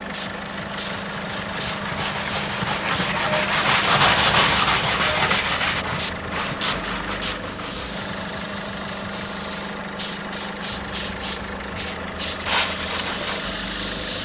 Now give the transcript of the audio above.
(no speech)